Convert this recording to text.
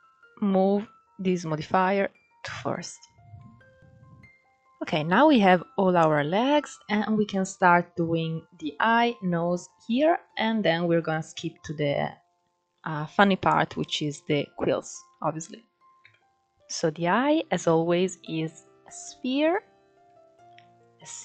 move this modifier to first. Okay, now we have all our legs and we can start doing the eye, nose here, and then we're gonna skip to the funny part, which is the quills, obviously. So the eye, as always, is a sphere,